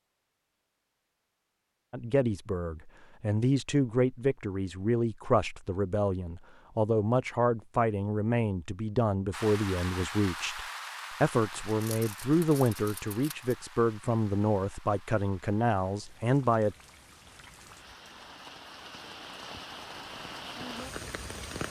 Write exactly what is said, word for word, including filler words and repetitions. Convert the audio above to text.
At Gettysburg, and these two great victories really crushed the rebellion, although much hard fighting remained to be done before the end was reached. Efforts were made through the winter to reach Vicksburg from the north by cutting canals and by a